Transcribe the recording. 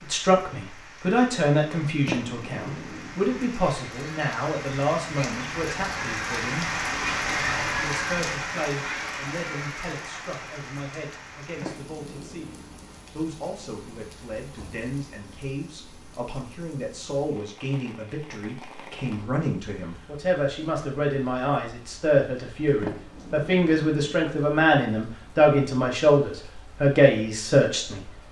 It struck me. Could I turn that confusion to account? Would it be possible now, at the last moment, for a tap to be put in? In the spurt of play, a leaden pellet struck over my head against the vaulted ceiling. Those also who had fled to dens and caves, upon hearing that Saul was gaining a victory, came running to him. Whatever she must have read in my eyes, it stirred her to fury. Her fingers, with the strength of a man in them, dug into my shoulders. Her gaze searched me.